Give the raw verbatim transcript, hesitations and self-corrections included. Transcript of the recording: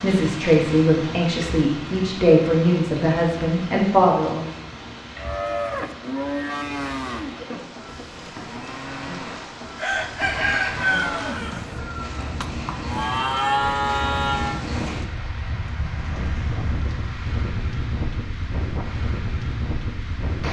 Missus Tracy looked anxiously each day for news of the husband and father.